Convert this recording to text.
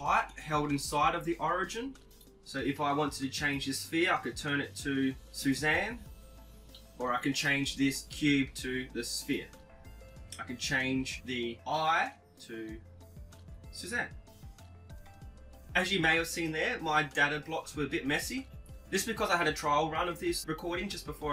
height held inside of the origin. So if I wanted to change this sphere, I could turn it to Suzanne, or I can change this cube to the sphere. I can change the eye to Suzanne. As you may have seen there, my data blocks were a bit messy. This is because I had a trial run of this recording just before